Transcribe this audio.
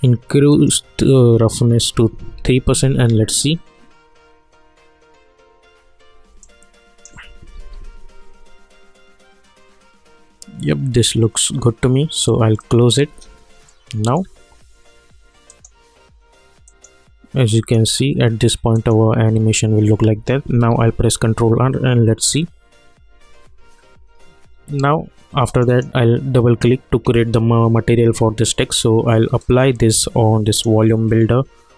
increase roughness to 3% and let's see. Yep, this looks good to me, so I'll close it now. As you can see, at this point our animation will look like that. Now I'll press Ctrl+R and let's see. Now after that I'll double click to create the material for this text, so I'll apply this on this volume builder